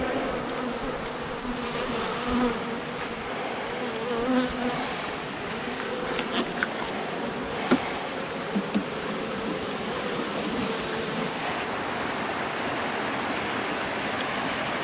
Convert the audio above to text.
(no speech)